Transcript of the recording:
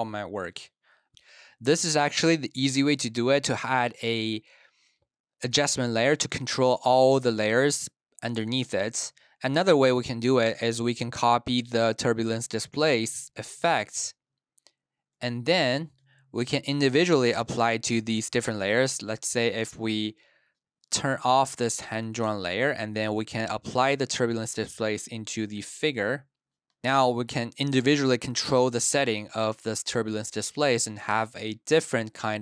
my work. This is actually the easy way to do it, to add a adjustment layer to control all the layers underneath it. Another way we can do it is we can copy the turbulence displace effects, and then we can individually apply to these different layers. Let's say if we turn off this hand-drawn layer, and then we can apply the turbulence displace into the figure. Now we can individually control the setting of this turbulence displace and have a different kind